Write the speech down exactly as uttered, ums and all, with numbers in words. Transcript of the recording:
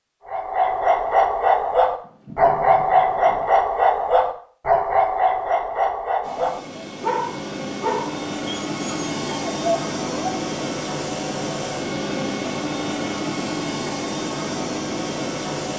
(no speech)